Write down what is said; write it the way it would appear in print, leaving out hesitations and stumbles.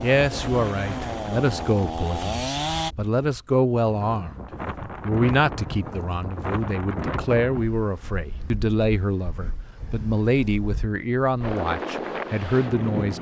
Yes, you are right. Let us go, Porthos. But let us go well armed. Were we not to keep the rendezvous, they would declare we were afraid to delay her lover. But Milady, with her ear on the watch, had heard the noise